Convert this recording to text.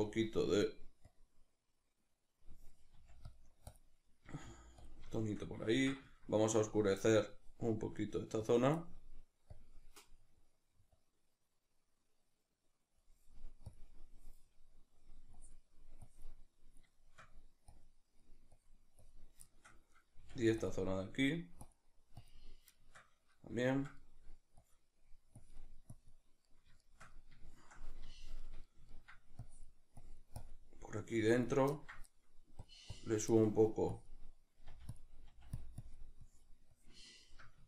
Un poquito de tonito por ahí. Vamos a oscurecer un poquito esta zona. Y esta zona de aquí también. Por aquí dentro le subo un poco